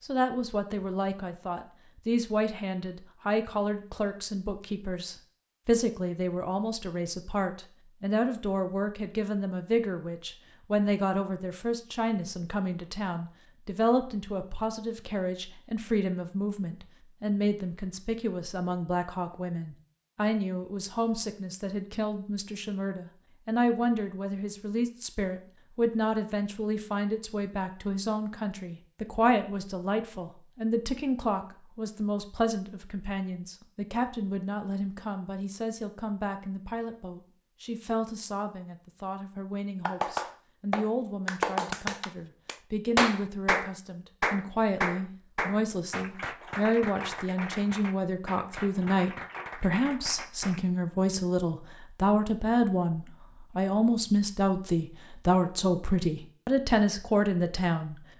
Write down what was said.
So that was what they were like, I thought, these white handed, high collared clerks and bookkeepers. Physically they were almost a race apart, and out of door work had given them a vigor which, when they got over their first shyness on coming to town, developed into a positive carriage and freedom of movement, and made them conspicuous among Black Hawk women. I knew it was homesickness that had killed Mr. Shimerda, and I wondered whether his released spirit would not eventually find its way back to his own country. The quiet was delightful, and the ticking clock was the most pleasant of companions. The captain would not let him come, but he says he'll come back in the pilot boat. She fell to sobbing at the thought of her waning hopes, and the old woman tried to comfort her, beginning with her accustomed. And quietly, noiselessly, Mary watched the unchanging weathercock through the night. Perhaps, sinking her voice a little, thou'rt a bad one. I almost misdoubt thee, thou'rt so pretty. Not a tennis court in the town,